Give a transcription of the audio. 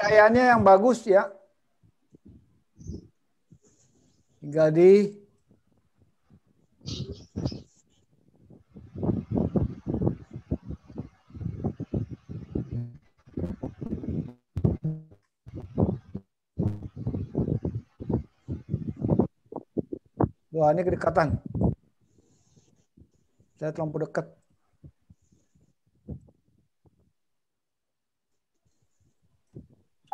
Uraiannya yang bagus ya. Tinggal wah, ini kedekatan. Saya terlalu dekat.